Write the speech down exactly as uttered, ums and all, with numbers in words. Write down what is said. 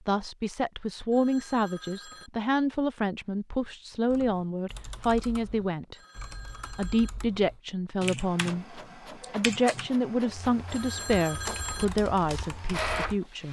Thus, beset with swarming savages, the handful of Frenchmen pushed slowly onward, fighting as they went. A deep dejection fell upon them, a dejection that would have sunk to despair could their eyes have pieced the future.